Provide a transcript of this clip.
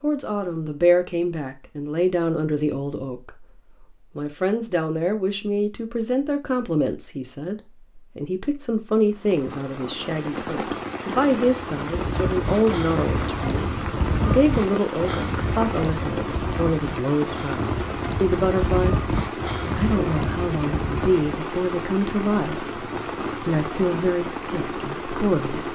Towards autumn the bear came back and lay down under the old oak. "My friends down there wish me to present their compliments," he said, and he picked some funny things out of his shaggy coat. By his side stood an old gnarled tree, and gave the little oak a clap on the head with one of his lowest bows. Said the Butterfly, "I don't know how long it will be before they come to life, and I feel very sick and poorly.